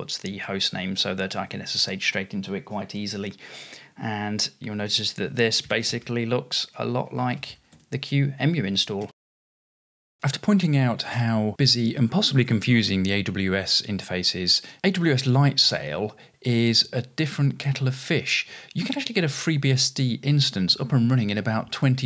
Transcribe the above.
what's the host name so that I can SSH straight into it quite easily. And you'll notice that this basically looks a lot like the QEMU install. After pointing out how busy and possibly confusing the AWS interface is, AWS Lightsail is a different kettle of fish. You can actually get a FreeBSD instance up and running in about 20